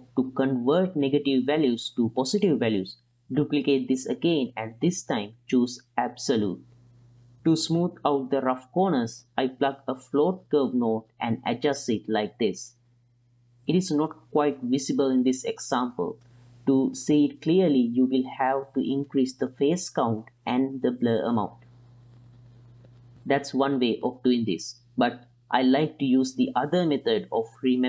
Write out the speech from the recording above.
to convert negative values to positive values. Duplicate this again and this time choose absolute. To smooth out the rough corners, I plug a float curve node and adjust it like this. It is not quite visible in this example. To see it clearly, you will have to increase the face count and the blur amount. That's one way of doing this, but I like to use the other method of remembering